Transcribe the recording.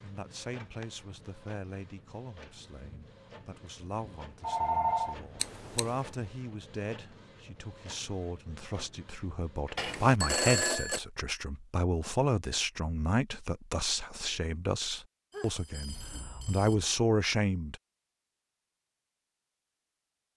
In that same place was the fair Lady Colombe slain, that was love unto Sir Lancelot. For after he was dead, she took his sword and thrust it through her body. By my head, said Sir Tristram, I will follow this strong knight that thus hath shamed us. Also again, and I was sore ashamed.